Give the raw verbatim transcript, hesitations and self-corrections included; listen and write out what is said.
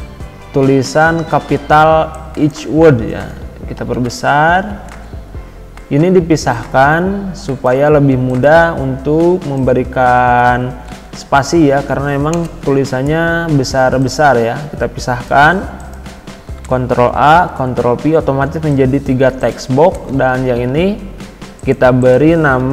tulisan capital each word ya, kita perbesar. Ini dipisahkan supaya lebih mudah untuk memberikan spasi ya, karena memang tulisannya besar-besar ya. Kita pisahkan, Ctrl A, Ctrl V, otomatis menjadi tiga text box, dan yang ini kita beri nama